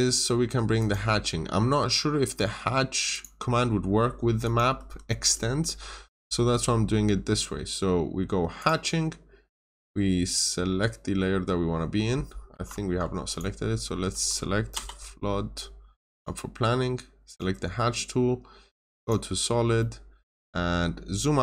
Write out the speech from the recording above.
is so we can bring the hatching. I'm not sure if the hatch command would work with the map extent, so that's why I'm doing it this way. So we go hatching, we select the layer that we want to be in. I think we have not selected it, so let's select flood up for planning, select the hatch tool, go to solid and zoom